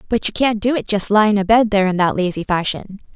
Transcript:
But you can't do it just lie in a bed there in that lazy fashion.